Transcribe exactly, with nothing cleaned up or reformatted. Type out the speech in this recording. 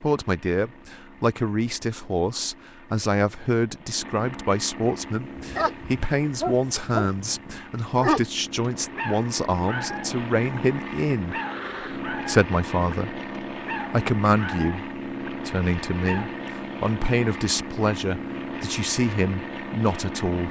Port, my dear, like a restiff horse, as I have heard described by sportsmen. He pains one's hands, and half disjoints one's arms, to rein him in, said my father. I command you, turning to me, on pain of displeasure, that you see him not at all.